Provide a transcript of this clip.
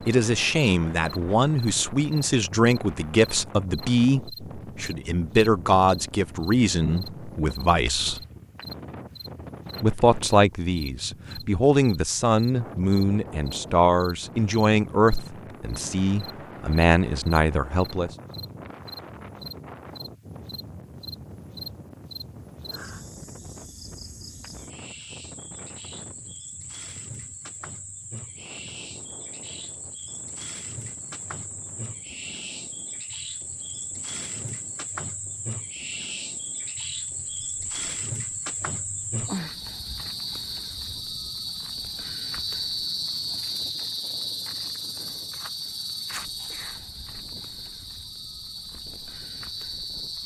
It is a shame that one who sweetens his drink with the gifts of the bee should embitter God's gift reason with vice. With thoughts like these, beholding the sun, moon, and stars, enjoying earth and sea, a man is neither helpless